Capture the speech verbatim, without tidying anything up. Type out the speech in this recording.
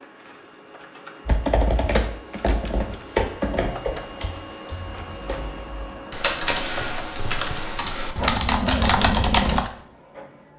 (no speech)